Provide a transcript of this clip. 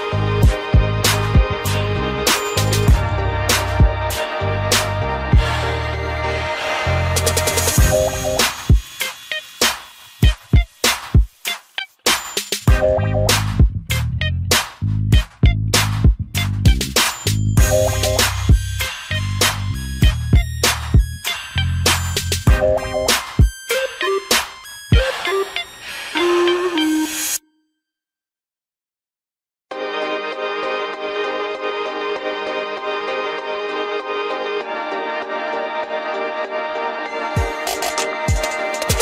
(no speech)